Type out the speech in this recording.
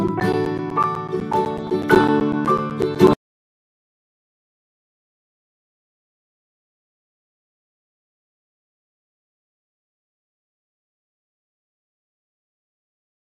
(no speech)